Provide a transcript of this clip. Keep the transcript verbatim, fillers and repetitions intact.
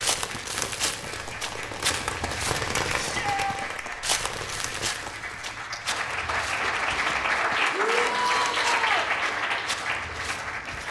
(no speech)